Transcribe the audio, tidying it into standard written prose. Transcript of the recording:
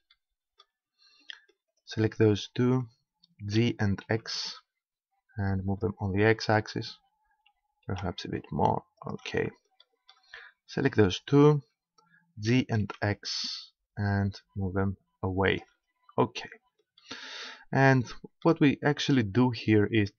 Select those two, Z and X, and move them on the X-axis, perhaps a bit more. Okay. Select those two, Z and X, and move them away. Okay. And what we actually do here is